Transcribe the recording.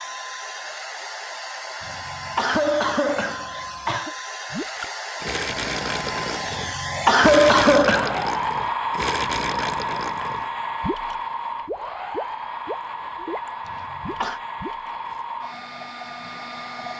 (no speech)